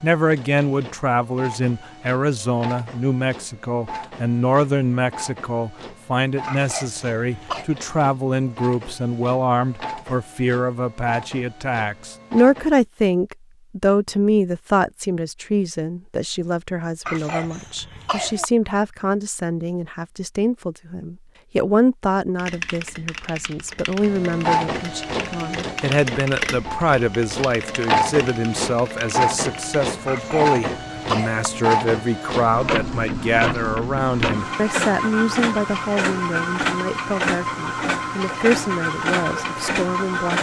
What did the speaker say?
Never again would travelers in Arizona, New Mexico, and northern Mexico find it necessary to travel in groups and well-armed for fear of Apache attacks. Nor could I think, though to me the thought seemed as treason, that she loved her husband overmuch, for she seemed half condescending and half disdainful to him. Yet one thought not of this in her presence, but only remembered it when she was gone. It had been the pride of his life to exhibit himself as a successful bully, the master of every crowd that might gather around him. I sat musing by the hall window until night fell darkly, and the fearsome night it was, of storm and black